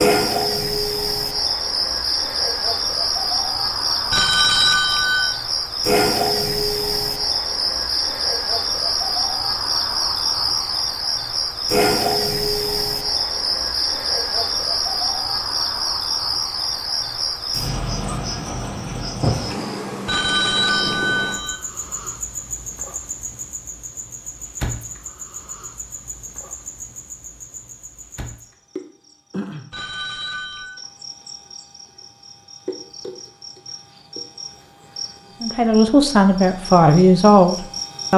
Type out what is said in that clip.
I had a little son about 5 years old.